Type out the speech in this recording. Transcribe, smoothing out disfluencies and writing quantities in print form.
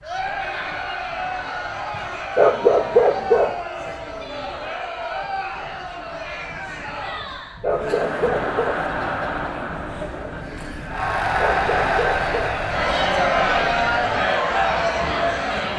(no speech)